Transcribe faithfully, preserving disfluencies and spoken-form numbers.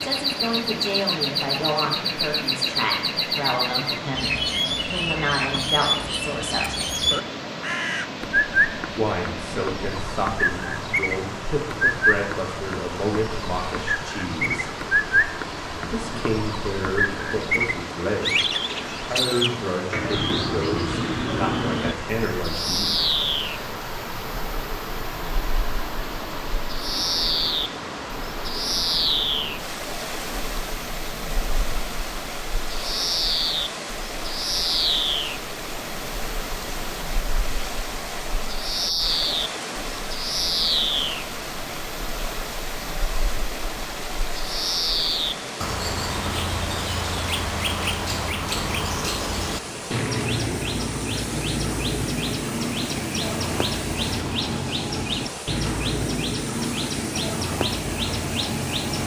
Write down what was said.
Says he's going to jail me if I go on Perkins' track, growled Uncle Henry. Illuminati himself is a sore subject. Why, silicon socket gold, typical bread butter, emotive mockish cheese. This king bird, what was his leg? Other grudge with his rose, not like an inner one.